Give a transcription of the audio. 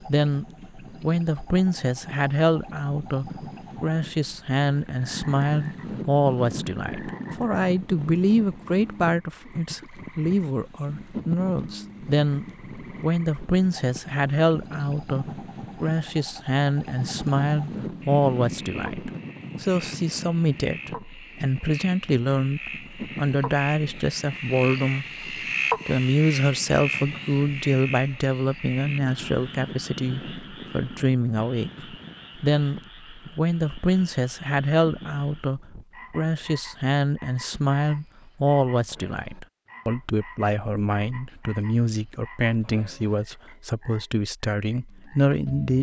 Then, when the princess had held out a gracious hand and smiled, all was delight. For I do believe a great part of its liver or nerves. Then, when the princess had held out a gracious hand and smiled, all was delight. So she submitted, and presently learned, under dire stress of boredom, to amuse herself a good deal by developing a natural capacity for dreaming awake. Then, when the princess had held out a gracious hand and smiled, all was delight. To apply her mind to the music or painting she was supposed to be studying. In her